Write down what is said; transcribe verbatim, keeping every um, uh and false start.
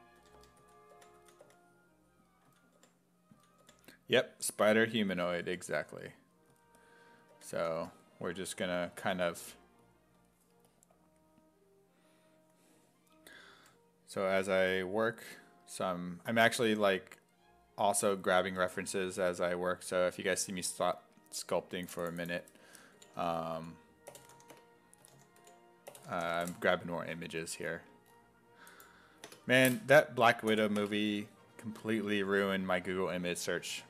Yep, spider humanoid, exactly. So we're just gonna kind of... So as I work some, I'm actually like also grabbing references as I work. So if you guys see me stop sculpting for a minute, um, uh, I'm grabbing more images here. Man, that Black Widow movie completely ruined my Google image search